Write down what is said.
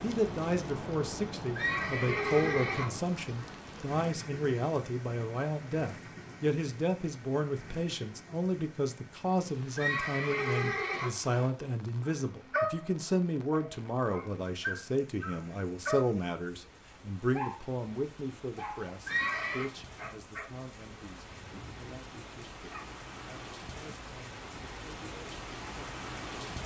He that dies before 60 of a cold or consumption dies in reality by a violent death, yet his death is borne with patience only because the cause of his untimely end is silent and invisible. If you can send me word tomorrow what I shall say to him, I will settle matters and bring the poem with me for the press, which, as the town empties, will politely push for you. I will suppose then that your lordship is present.